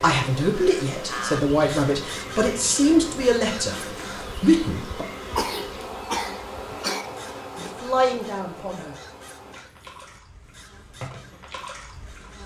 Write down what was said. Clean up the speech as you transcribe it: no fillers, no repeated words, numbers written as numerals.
"I haven't opened it yet," said the White Rabbit, "but it seems to be a letter, written." Flying down upon her.